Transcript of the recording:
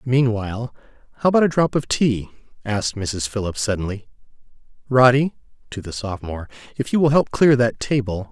"Meanwhile, how about a drop of tea?" asked Mrs. Phillips suddenly. "Roddy," to the sophomore, "if you will help clear that table,